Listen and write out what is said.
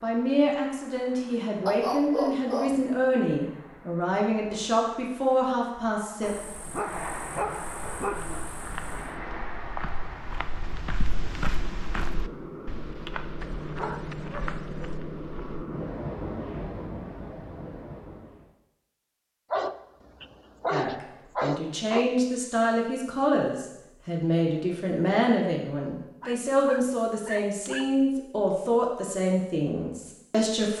By mere accident he had wakened and had risen early, arriving at the shop before 7:30. And to change the style of his collars had made a different man of Edwin. They seldom saw the same scenes or thought the same things. Gesture